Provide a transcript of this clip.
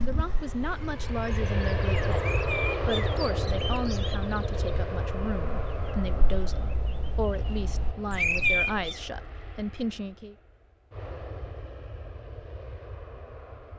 The rock was not much larger than their great heads, but of course they all knew how not to take up much room, and they were dozing, or at least lying with their eyes shut, and pinching occasionally.